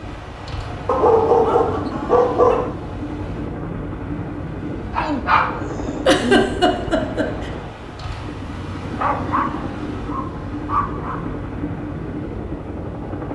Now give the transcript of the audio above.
(no speech)